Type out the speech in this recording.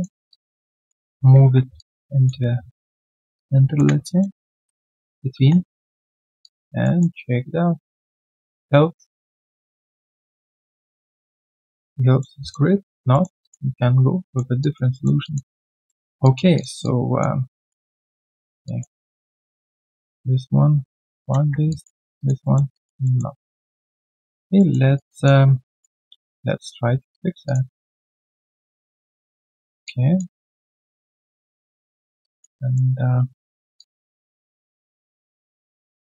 move it into a center, let's say, between, and check it out. Health is great. Not, you can go with a different solution. Okay, so okay. This one based, this one no. Okay, let's try to fix that. Okay, and